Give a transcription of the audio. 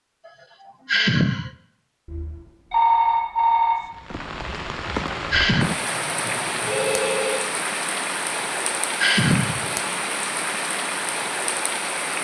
(no speech)